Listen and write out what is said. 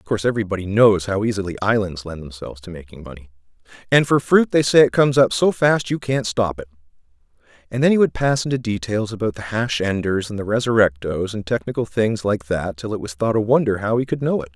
Of course, everybody knows how easily islands lend themselves to making money. And for fruit, they say it comes up so fast you can't stop it. And then he would pass into details about the hash enders and the resurrectos and technical things like that till it was thought a wonder how he could know it.